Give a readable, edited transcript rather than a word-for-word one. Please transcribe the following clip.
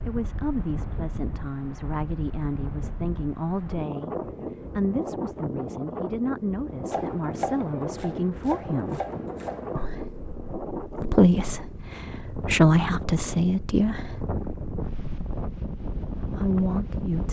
It was of these pleasant times Raggedy Andy was thinking all day, and this was the reason he did not notice that Marcella was speaking for him. "Please, shall I have to say it, dear? I want you